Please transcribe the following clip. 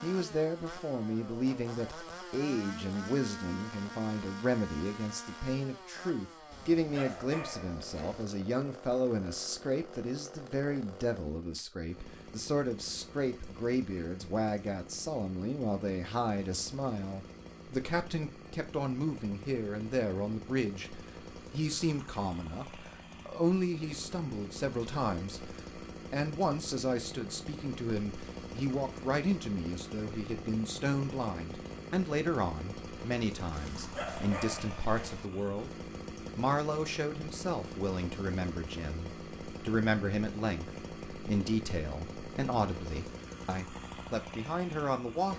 He was there before me, believing that age and wisdom can find a remedy against the pain of truth, giving me a glimpse of himself as a young fellow in a scrape that is the very devil of a scrape, the sort of scrape greybeards wag at solemnly while they hide a smile. The captain kept on moving here and there on the bridge. He seemed calm enough, only he stumbled several times, and once, as I stood speaking to him, he walked right into me as though he had been stone blind. And later on, many times, in distant parts of the world, Marlowe showed himself willing to remember Jim, to remember him at length, in detail and audibly. I left behind her on the walk